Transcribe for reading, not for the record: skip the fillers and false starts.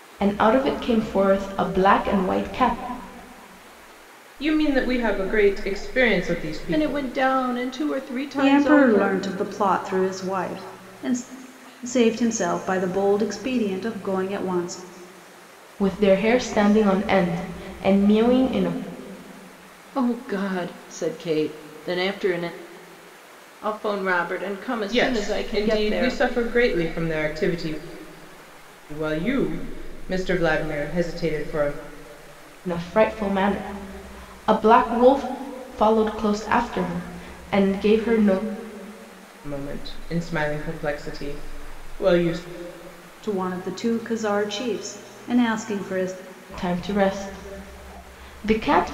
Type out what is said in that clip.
and out of it came forth a black and white cat. You mean that we have a great experience with these people? And it went down, and 2 or 3 times the Emperor learnt of the plot through his wife, and saved himself by the bold expedient of going at once. With their hair standing on end, and mewing in a... Oh, God, said Kate. Then after an... I'll phone Robert and come as soon as I can get there. Indeed, we suffer greatly from their activity. While you, Mr. Vladimir, hesitated for in a frightful manner. A black wolf followed close after her, and gave her no moment in smiling perplexity. Well, you to one of the 2 Khazar chiefs, and asking for his time to rest. The cat